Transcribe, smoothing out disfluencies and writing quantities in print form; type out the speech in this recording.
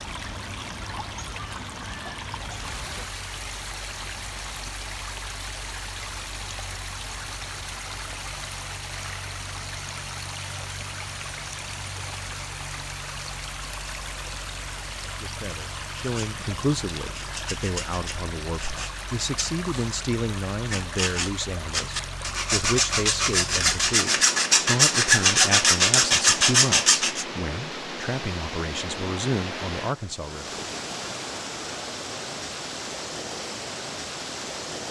Showing conclusively that they were out on the warpath. We succeeded in stealing 9 of their loose animals, with which they escaped and pursued. Philip returned after an absence of 2 months, when trapping operations were resumed on the Arkansas River.